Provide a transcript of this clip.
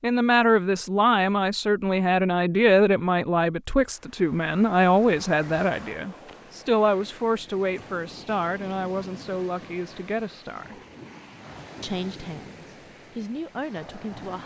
In the matter of this lime, I certainly had an idea that it might lie betwixt the two men. I always had that idea. Still, I was forced to wait for a start, and I wasn't so lucky as to get a start. Changed hands. His new owner took him to a